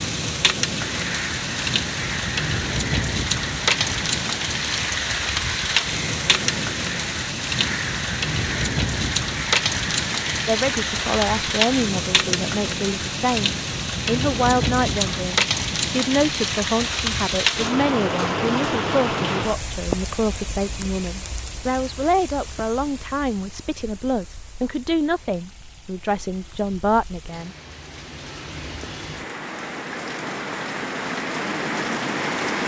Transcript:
They're ready to follow after any novelty that makes the little sane. In her wild night wanderings, she had noted the haunts and habits of many a one who little thought of the watcher and the cruel forsaken woman. Those were laid up for a long time with spit in the blood, and could do nothing, addressing John Barton again.